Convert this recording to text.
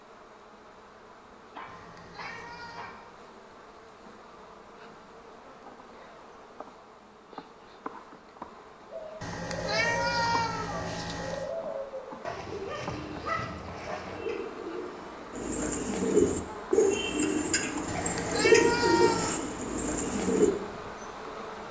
(no speech)